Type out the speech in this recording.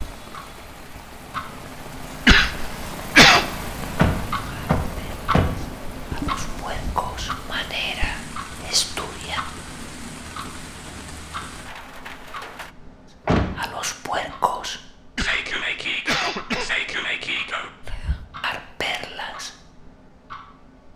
Los puercos, manera, estudia. A los puercos. Ar perlas.